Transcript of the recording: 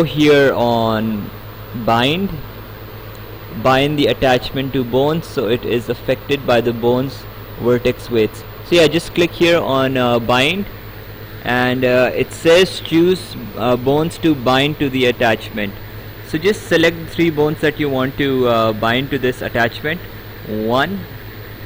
Here on bind the attachment to bones so it is affected by the bones vertex weights. So yeah, just click here on bind, and it says choose bones to bind to the attachment. So just select the 3 bones that you want to bind to this attachment. 1,